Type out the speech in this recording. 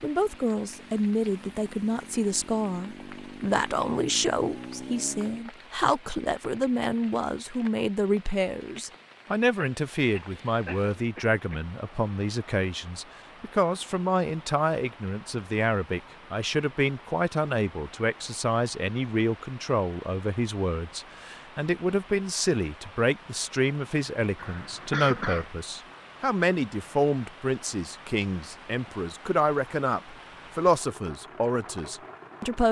When both girls admitted that they could not see the scar, "That only shows," he said, "how clever the man was who made the repairs." I never interfered with my worthy dragoman upon these occasions, because from my entire ignorance of the Arabic I should have been quite unable to exercise any real control over his words, and it would have been silly to break the stream of his eloquence to no purpose. How many deformed princes, kings, emperors could I reckon up? Philosophers, orators,